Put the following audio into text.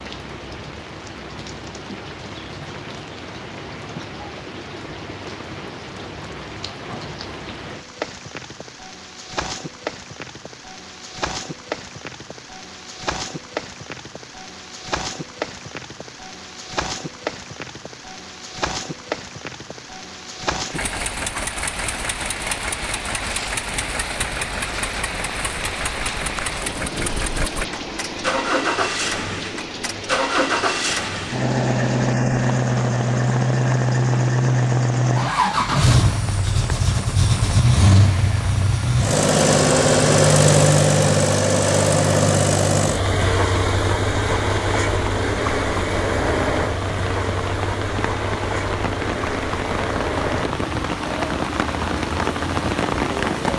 (no speech)